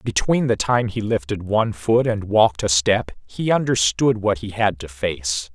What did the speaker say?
Between the time he lifted one foot and walked a step, he understood what he had to face.